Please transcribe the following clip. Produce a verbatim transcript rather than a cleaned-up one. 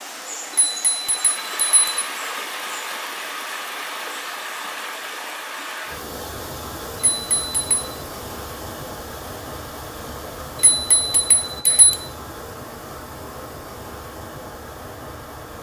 (no speech)